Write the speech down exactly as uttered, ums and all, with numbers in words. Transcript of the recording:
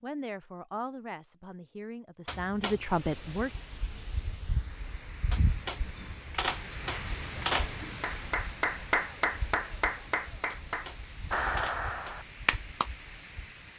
When therefore all the rest upon the hearing of the sound of the trumpet worked